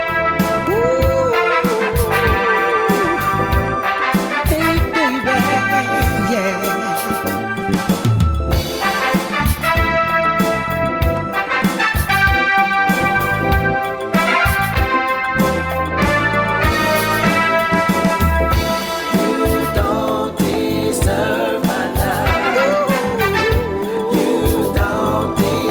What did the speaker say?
(no speech)